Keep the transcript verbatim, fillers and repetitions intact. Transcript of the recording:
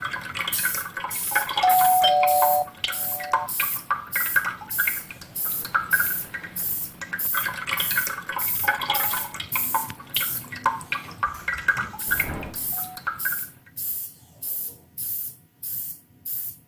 (no speech)